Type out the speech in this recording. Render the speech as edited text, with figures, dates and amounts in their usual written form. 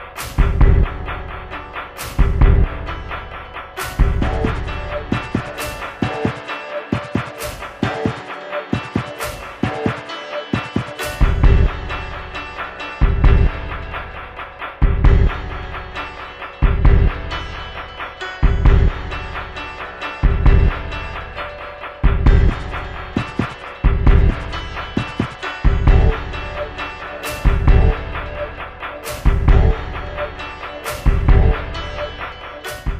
(no speech)